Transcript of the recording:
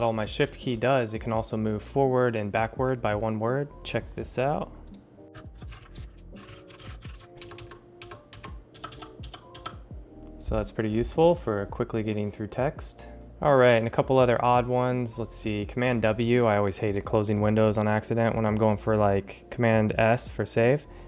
all my shift key does, it can also move forward and backward by one word. Check this out. So that's pretty useful for quickly getting through text. All right, and a couple other odd ones. Let's see, Command W, I always hated closing windows on accident when I'm going for like Command S for save.